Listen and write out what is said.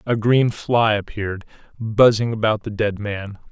A green fly appeared, buzzing about the dead man.